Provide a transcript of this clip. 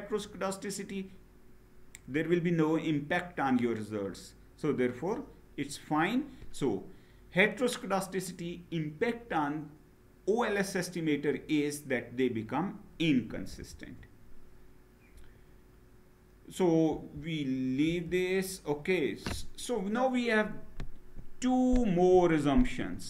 electroscholasticity, there will be no impact on your results. So therefore it's fine. So heteroscedasticity impact on OLS estimator is that they become inconsistent. So we leave this. Okay, so now we have two more assumptions.